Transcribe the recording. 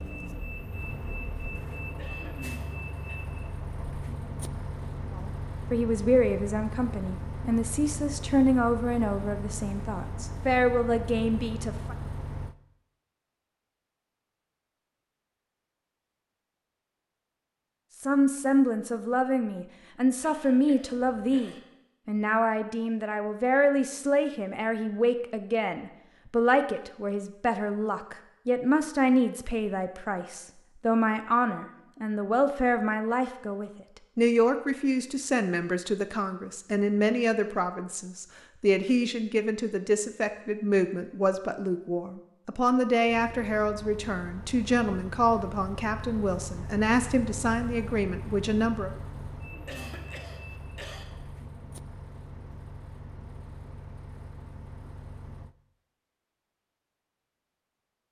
For he was weary of his own company, and the ceaseless turning over and over of the same thoughts. Fair will the game be to fight. Some semblance of loving me, and suffer me to love thee. And now I deem that I will verily slay him ere he wake again. Belike it were his better luck. Yet must I needs pay thy price, though my honor and the welfare of my life go with it. New York refused to send members to the Congress, and in many other provinces the adhesion given to the disaffected movement was but lukewarm. Upon the day after Harold's return, 2 gentlemen called upon Captain Wilson and asked him to sign the agreement which a number of